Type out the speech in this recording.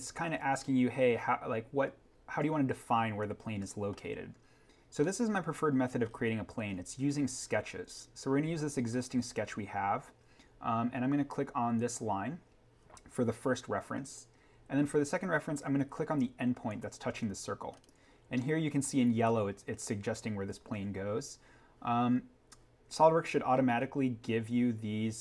It's kind of asking you, hey, how do you want to define where the plane is located? So this is my preferred method of creating a plane. It's using sketches. So we're going to use this existing sketch we have, and I'm going to click on this line for the first reference. And then for the second reference, I'm going to click on the endpoint that's touching the circle. And here you can see in yellow, it's suggesting where this plane goes. SOLIDWORKS should automatically give you these